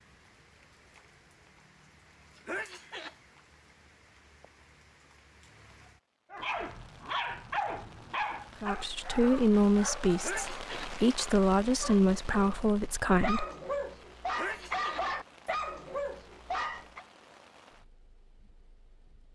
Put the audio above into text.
Crouched two enormous beasts, each the largest and most powerful of its kind.